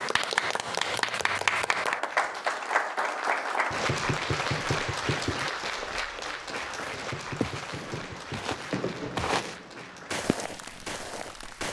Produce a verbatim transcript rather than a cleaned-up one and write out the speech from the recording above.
(no speech)